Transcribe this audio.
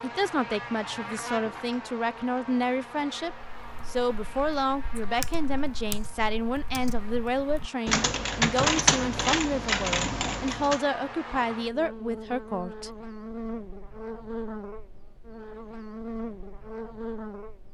It does not take much of this sort of thing to wreck an ordinary friendship. So before long, Rebecca and Emma Jane sat in one end of the railway train and going to and from Riverboro, and Huldah occupied the other with her court.